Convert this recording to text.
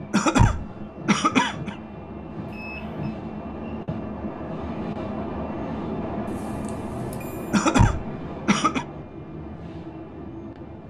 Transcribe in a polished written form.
(no speech)